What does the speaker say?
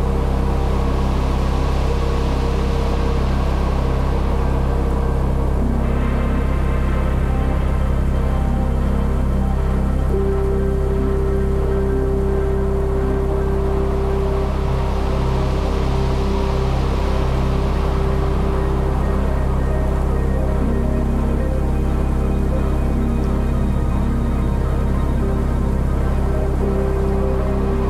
(no speech)